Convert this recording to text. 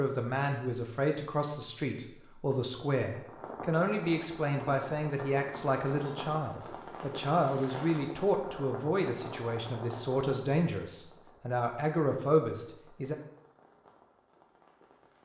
of the man who is afraid to cross the street or the square can only be explained by saying that he acts like a little child. A child is really taught to avoid a situation of this sort as dangerous, and our agoraphobist is